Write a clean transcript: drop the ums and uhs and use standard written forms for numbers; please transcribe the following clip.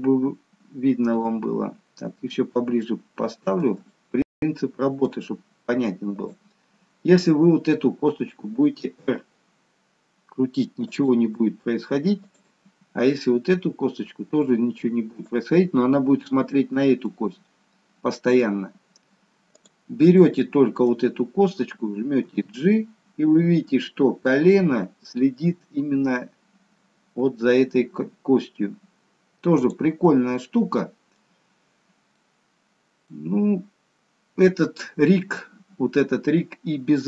видно вам было. Так, еще поближе поставлю. Принцип работы, чтобы понятен был. Если вы вот эту косточку будете R крутить, ничего не будет происходить. А если вот эту косточку, тоже ничего не будет происходить, но она будет смотреть на эту кость постоянно. Берете только вот эту косточку, жмете G, и вы видите, что колено следит именно вот за этой костью. Тоже прикольная штука. Ну, этот риг и без